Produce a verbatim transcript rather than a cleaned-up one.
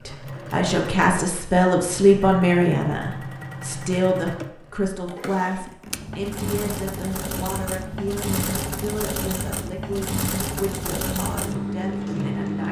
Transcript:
I shall cast a spell of sleep on Mariana. Still the crystal flask, empty it as the water of healing, and fill it with a liquid which will cause death within a night.